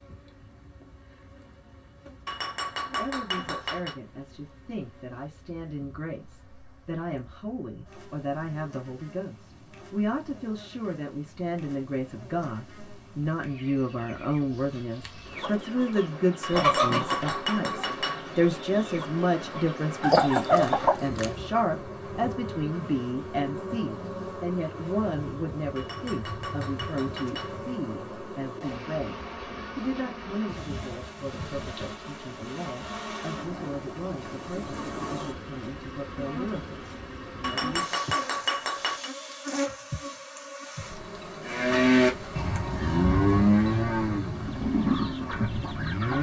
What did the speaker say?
Never be so arrogant as to think that I stand in grace, that I am holy, or that I have the Holy Ghost. We ought to feel sure that we stand in the grace of God, not in view of our own worthiness, but through the good services of Christ. There's just as much difference between F and F sharp as between B and C, and yet one would never think of referring to C as the way. He did not come into this world for the purpose of teaching the law, as little as it was the purpose that he had come in to perform miracles.